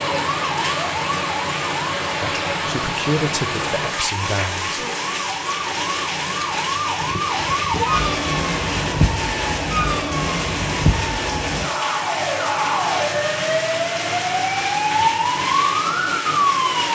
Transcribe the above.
To procure a ticket for Epsom Downs.